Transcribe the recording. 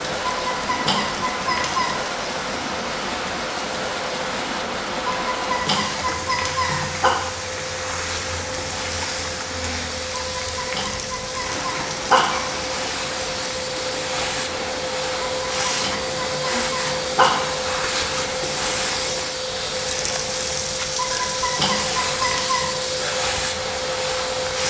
(no speech)